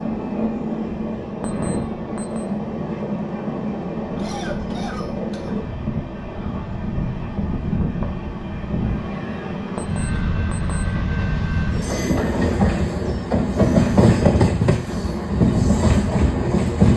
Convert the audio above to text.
(no speech)